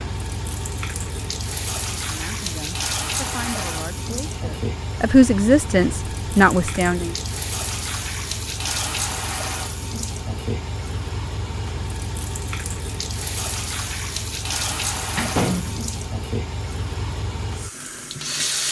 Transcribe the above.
Of whose existence, notwithstanding.